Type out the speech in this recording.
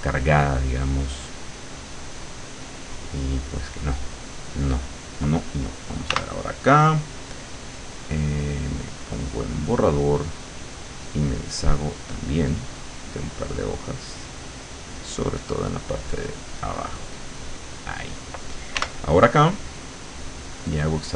cargada, digamos, y pues que no. Vamos a ver ahora acá, me pongo en borrador y me deshago también de un par de hojas, sobre todo en la parte de abajo. Ahí. Ahora acá y hago